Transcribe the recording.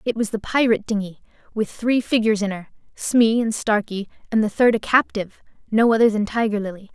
It was the pirate dinghy, with 3 figures in her, Smee and Starkey, and the third a captive, no other than Tiger Lily.